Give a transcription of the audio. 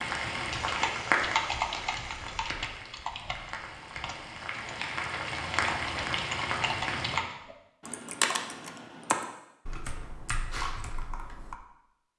(no speech)